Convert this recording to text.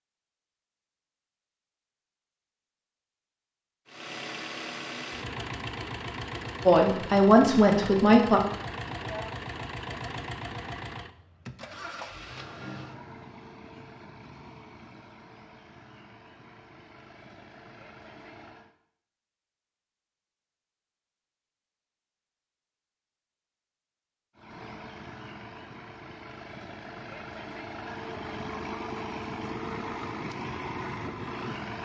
Boy, I once went with my pup.